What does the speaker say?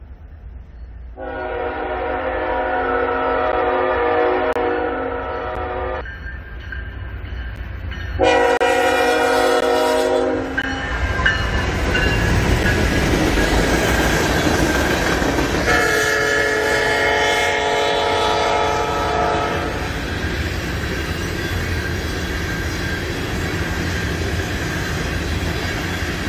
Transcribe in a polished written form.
(no speech)